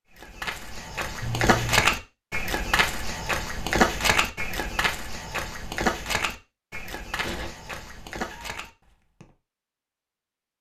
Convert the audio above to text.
(no speech)